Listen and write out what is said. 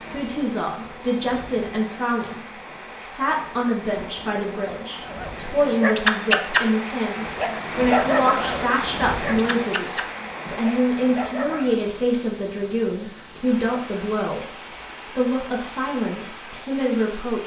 Kutuzov, dejected and frowning, sat on a bench by the bridge, toying with his whip in the sand, when a Kalash dashed up noisily, and the infuriated face of the dragoon who dealt the blow, the look of silent, timid reproach